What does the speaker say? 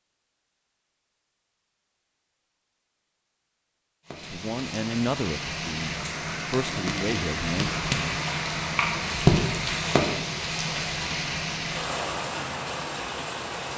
One and another of the first three gray-haired men.